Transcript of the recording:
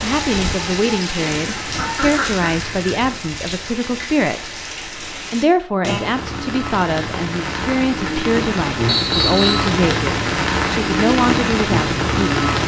happiness of the waiting period, characterized by the absence of a critical spirit, and therefore is apt to be thought of as the experience of pure delight, was owing to Xavier. She could no longer do without him.